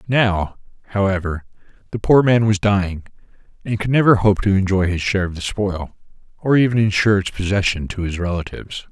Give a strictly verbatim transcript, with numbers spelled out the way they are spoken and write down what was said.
Now, however, the poor man was dying, and could never hope to enjoy his share of the spoil, or even ensure its possession to his relatives.